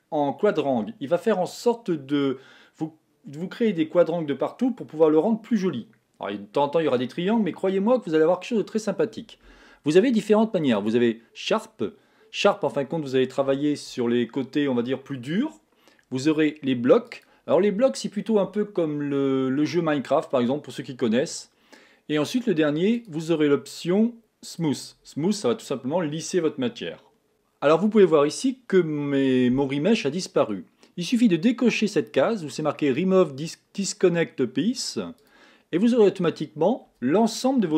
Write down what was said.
en quadrangle. Il va faire en sorte de vous créer des quadrangles de partout pour pouvoir le rendre plus joli. Alors, de temps en temps, il y aura des triangles, mais croyez-moi que vous allez avoir quelque chose de très sympathique. Vous avez différentes manières. Vous avez Sharp. Sharp, en fin de compte, vous allez travailler sur les côtés, on va dire, plus durs. Vous aurez les blocs. Alors, les blocs, c'est plutôt un peu comme le jeu Minecraft, par exemple, pour ceux qui connaissent. Et ensuite, le dernier, vous aurez l'option Smooth. Smooth, ça va tout simplement lisser votre matière. Alors, vous pouvez voir ici que mon remesh a disparu. Il suffit de décocher cette case où c'est marqué Remove Disconnect Piece et vous aurez automatiquement l'ensemble de vos